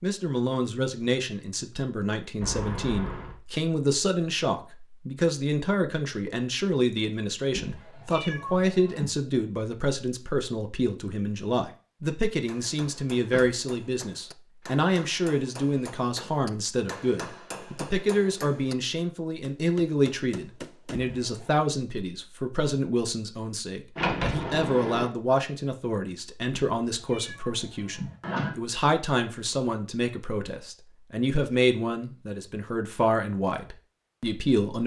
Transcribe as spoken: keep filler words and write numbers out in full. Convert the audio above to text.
Mister Malone's resignation in September nineteen seventeen came with a sudden shock, because the entire country, and surely the administration, thought him quieted and subdued by the president's personal appeal to him in July. The picketing seems to me a very silly business, and I am sure it is doing the cause harm instead of good. But the picketers are being shamefully and illegally treated, and it is a thousand pities, for President Wilson's own sake, that he ever allowed the Washington authorities to enter on this course of persecution. It was high time for someone to make a protest, and you have made one that has been heard far and wide. The appeal under